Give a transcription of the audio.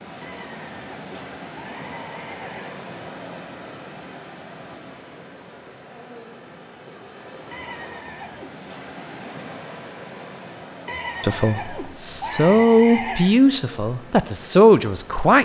Beautiful. So beautiful. That the soldier was quite